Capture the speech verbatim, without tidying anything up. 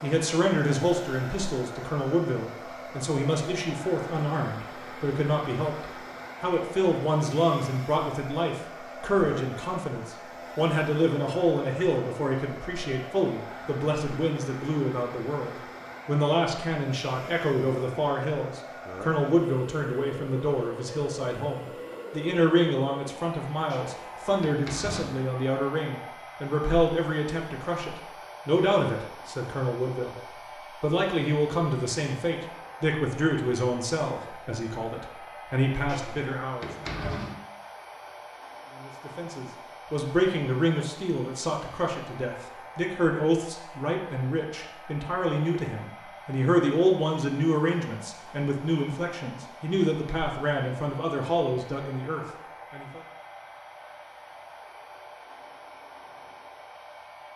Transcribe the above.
He had surrendered his holster and pistols to Colonel Woodville, and so he must issue forth unarmed, but it could not be helped. How it filled one's lungs and brought with it life, courage, and confidence. One had to live in a hole in a hill before he could appreciate fully the blessed winds that blew about the world. When the last cannon shot echoed over the far hills, Colonel Woodville turned away from the door of his hillside home. The inner ring along its front of miles thundered incessantly on the outer ring, and repelled every attempt to crush it. "No doubt of it," said Colonel Woodville. "But likely he will come to the same fate." Dick withdrew to his own cell, as he called it, and he passed bitter hours. In its defenses was breaking the ring of steel that sought to crush it to death. Dick heard oaths, right and rich, entirely new to him, and he heard the old ones in new arrangements, and with new inflections. He knew that the path ran in front of other hollows dug in the earth, and he felt